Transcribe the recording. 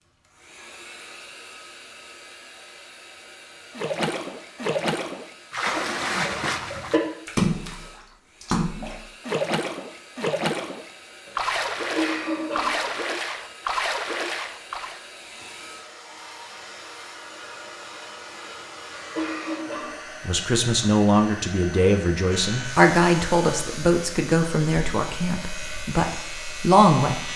Was Christmas no longer to be a day of rejoicing? Our guide told us that boats could go from there to our camp, but long way.